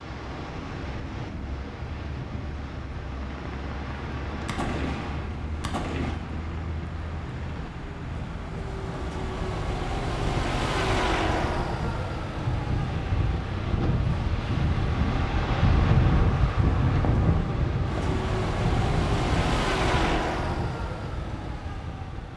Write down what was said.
(no speech)